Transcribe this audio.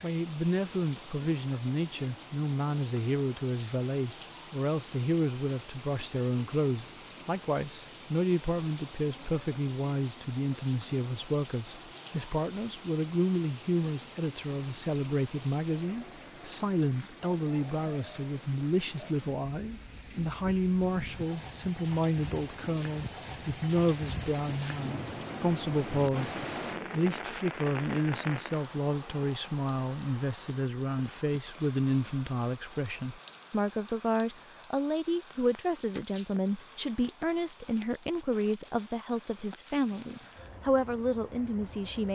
By benevolent provision of nature, no man is a hero to his valet, or else the heroes would have to brush their own clothes. Likewise, no department appears perfectly wise to the intimacy of its workers. His partners were the gloomily humorous editor of a celebrated magazine, a silent, elderly barrister with malicious little eyes, and the highly martial, simple-minded old colonel with nervous brown hands. Constable paused. The least flicker of an innocent self-laudatory smile invested his round face with an infantile expression. Mark of regard, a lady who addresses a gentleman should be earnest in her inquiries of the health of his family, however little intimacy she may